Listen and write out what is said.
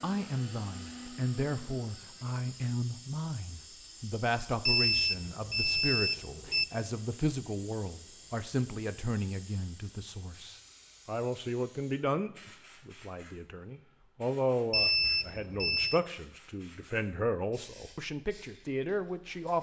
I am thine, and therefore I am mine. The vast operation of the spiritual, as of the physical world, are simply a turning again to the source. I will see what can be done, replied the attorney, although I had no instructions to defend her also. Motion picture theater, which she offered